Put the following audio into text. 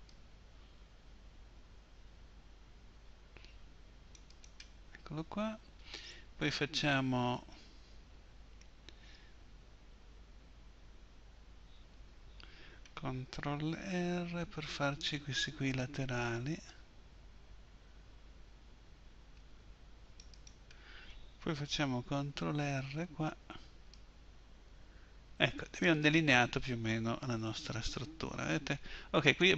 Eccolo qua. Poi facciamo CTRL R per farci questi qui laterali. Poi facciamo CTRL R qua. Ecco, abbiamo delineato più o meno la nostra struttura. Vedete? Ok, qui